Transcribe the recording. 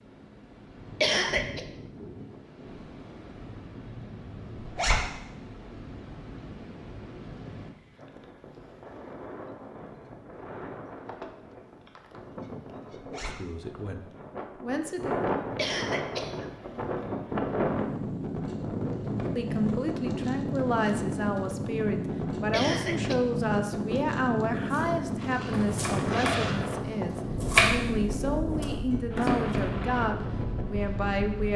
Who was it? When? When's it? It completely tranquilizes our spirit, but also shows us where our highest happiness or blessedness is, namely solely in the knowledge of God, whereby we